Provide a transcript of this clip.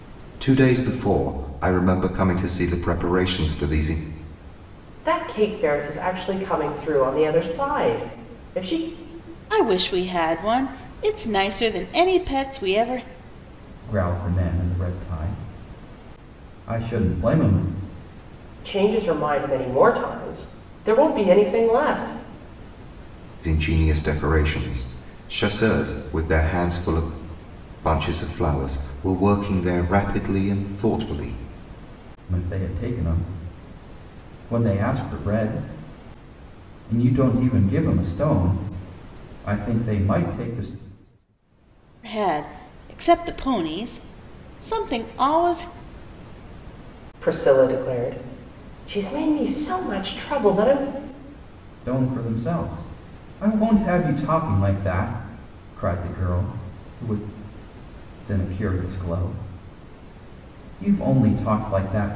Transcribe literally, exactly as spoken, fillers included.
Two days before, I remember coming to see the preparations for these. E that cake Ferris is actually coming through on the other side. If she... I wish we had one. It's nicer than any pets we ever... growled the man in the red tie. I shouldn't blame him. Changes her mind many more times. There won't be anything left. Ingenious decorations. Chasseurs, with their hands full of bunches of flowers, were working there rapidly and thoughtfully. If they had taken them, when they asked for bread, and you don't even give them a stone, I think they might take the... had, except the ponies. Something always... Priscilla declared. She's made me so much trouble that I'm... Stone for themselves. I won't have you talking like that, cried the girl, who was in a curious glow. You've only talked like that